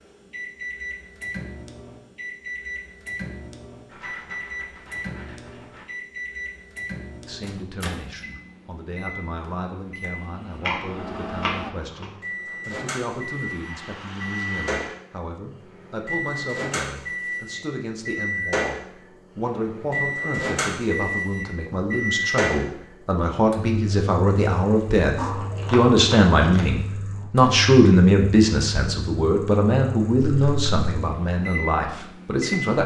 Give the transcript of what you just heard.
Same determination. On the day after my arrival in Kerman, I walked over to the town in question and took the opportunity of inspecting the museum. However, I pulled myself together and stood against the end wall, wondering what on earth there could be about the room to make my limbs tremble and my heart beat as if I were at the hour of death. You understand my meaning. Not shrewd in the mere business sense of the word, but a man who really knows something about men and life. But it seems rather